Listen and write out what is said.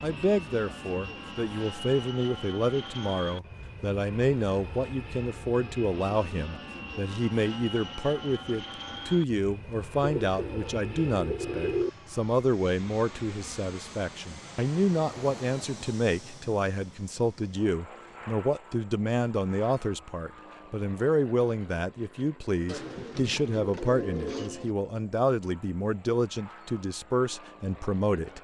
I beg, therefore, that you will favor me with a letter tomorrow, that I may know what you can afford to allow him, that he may either part with it to you or find out, which I do not expect, some other way more to his satisfaction. I knew not what answer to make till I had consulted you, nor what to demand on the author's part, but am very willing that, if you please, he should have a part in it, as he will undoubtedly be more diligent to disperse and promote it.